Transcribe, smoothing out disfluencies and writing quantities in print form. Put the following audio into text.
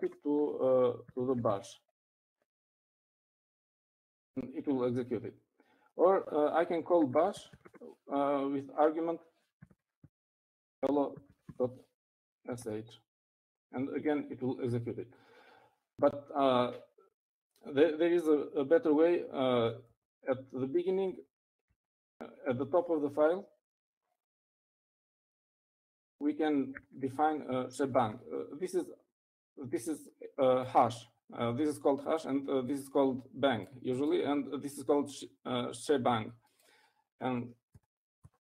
to the brush. It will execute it. Or I can call brush with argument hello.sh, and again it will execute it. But there is a better way. At the beginning, at the top of the file, we can define a shebang. This is hash. This is called hash, and this is called bang usually, and this is called shebang. And